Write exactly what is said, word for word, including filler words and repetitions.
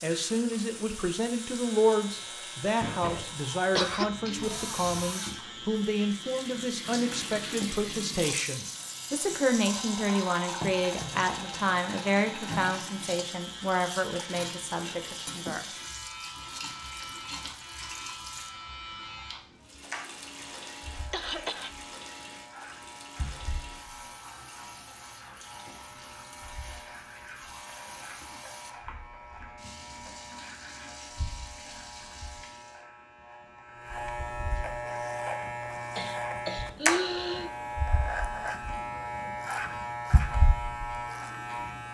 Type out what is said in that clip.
As soon as it was presented to the Lords, that House desired a conference with the Commons, whom they informed of this unexpected protestation. This occurred in eighteen thirty-one and created, at the time, a very profound sensation wherever it was made the subject of converse.